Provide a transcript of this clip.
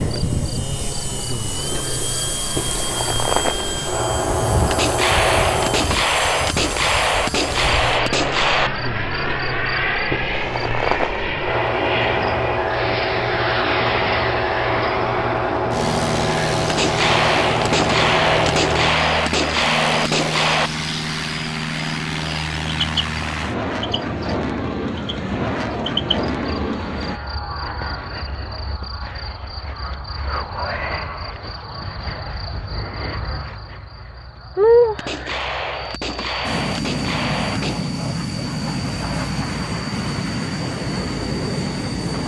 (no speech)